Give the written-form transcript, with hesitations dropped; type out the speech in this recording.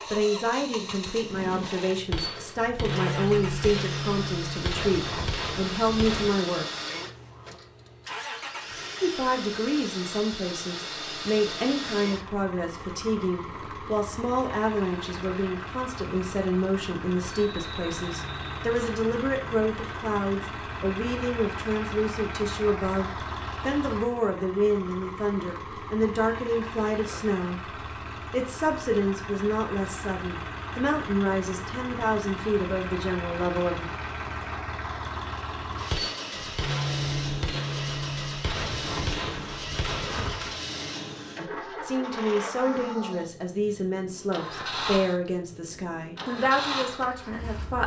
but anxiety to complete my observations stifled my own instinctive promptings to retreat and held me to my work. 5 degrees in some places made any kind of progress fatiguing, while small avalanches were being constantly set in motion in the steepest places. There was a deliberate growth of clouds, a weaving of translucent tissue above, then the roar of the wind and the thunder, and the darkening flight of snow. Its subsidence was not less sudden. The mountain rises 10,000 feet above the general level of seemed to me so dangerous as these immense slopes bare against the sky. And thou didst watch when I have fought